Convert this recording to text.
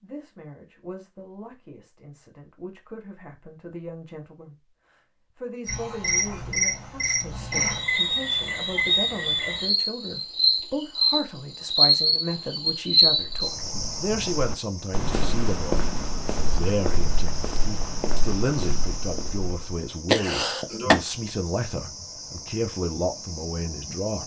This marriage was the luckiest incident which could have happened to the young gentleman, for these brothers lived in a constant state of contention about the government of their children, both heartily despising the method which each other took. There she went sometimes to see the boy. There he objected. Mr. Lindsay picked up Gilverthwaite's will and the Smeaton letter and carefully locked them away in his drawer.